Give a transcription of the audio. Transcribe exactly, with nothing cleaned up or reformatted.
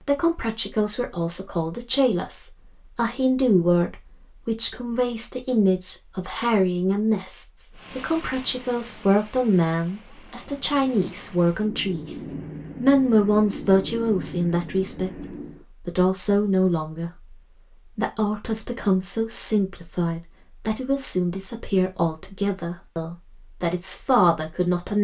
The Comprachicos were also called the Chelas, a Hindu word which conveys the image of harrying and nests. The Comprachicos worked on man as the Chinese work on trees. Men were once virtuosi in that respect, but are so no longer. The art has become so simplified that it will soon disappear altogether, that its father could not have